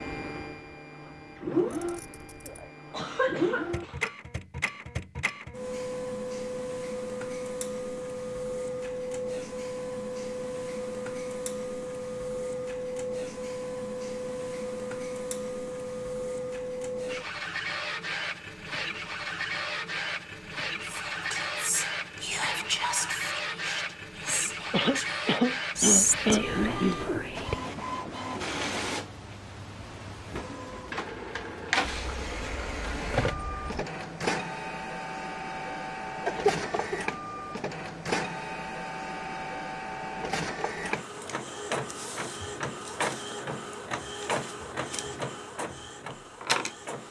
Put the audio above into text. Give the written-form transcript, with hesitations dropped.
(no speech)